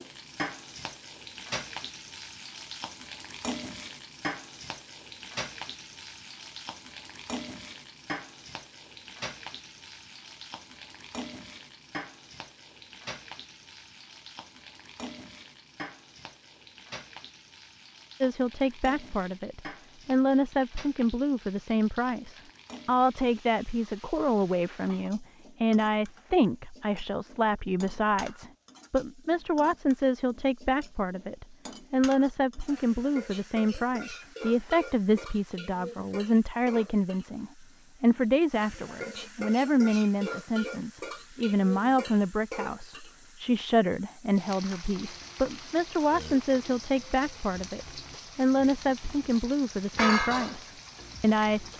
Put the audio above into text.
Says he'll take back part of it, and let us have pink and blue for the same price. I'll take that piece of coral away from you, and I think I shall slap you besides. But Mr. Watson says he'll take back part of it, and let us have pink and blue for the same price. The effect of this piece of doggerel was entirely convincing, and for days afterwards, whenever Minnie met the Simpsons, even a mile from the brick house, she shuddered and held her peace. But Mr. Watson says he'll take back part of it, and let us have pink and blue for the same price. And I